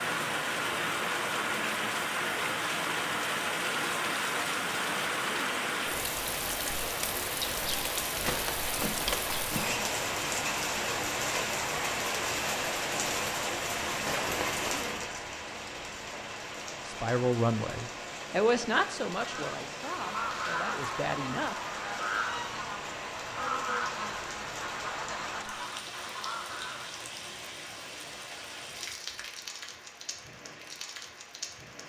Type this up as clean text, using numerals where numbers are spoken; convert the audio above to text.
Spiral runway. It was not so much what I thought, so that was bad enough.